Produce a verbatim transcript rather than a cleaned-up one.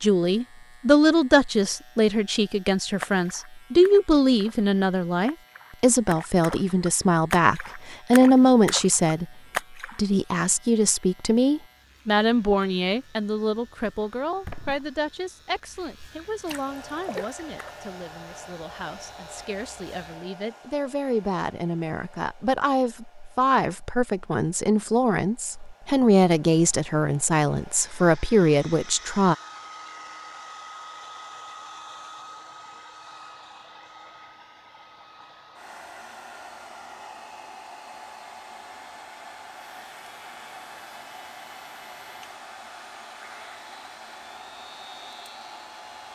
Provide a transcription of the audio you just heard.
Julie, the little Duchess laid her cheek against her friend's. Do you believe in another life? Isabel failed even to smile back, and in a moment she said, Did he ask you to speak to me? Madame Bornier and the little cripple girl, cried the Duchess. Excellent. It was a long time, wasn't it, to live in this little house and scarcely ever leave it? They're very bad in America, but I've five perfect ones in Florence. Henrietta gazed at her in silence for a period which tried.